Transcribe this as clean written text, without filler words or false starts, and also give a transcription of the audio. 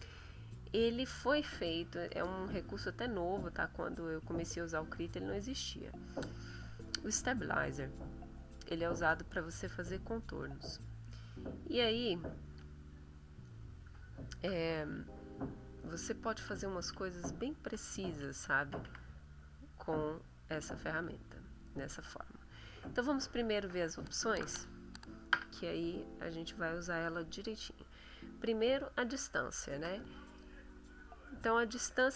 Ele foi feito, é um recurso até novo, tá? Quando eu comecei a usar o Krita, ele não existia. O Stabilizer, ele é usado para você fazer contornos. E aí, você pode fazer umas coisas bem precisas, sabe? Com essa ferramenta, dessa forma. Então, vamos primeiro ver as opções, que aí a gente vai usar ela direitinho. Primeiro, a distância, né? Então, a distância